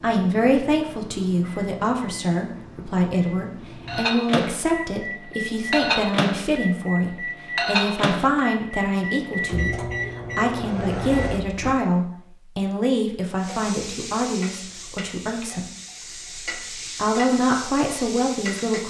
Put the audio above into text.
"I am very thankful to you for the offer, sir," replied Edward, "and will accept it if you think that I am fitting for it, and if I find that I am equal to it. I can but give it a trial, and leave if I find it too arduous or too irksome." Although not quite so wealthy as little